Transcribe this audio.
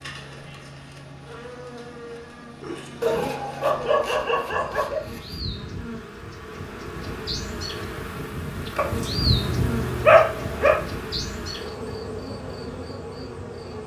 (no speech)